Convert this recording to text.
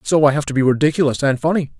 so I have to be ridiculous and funny.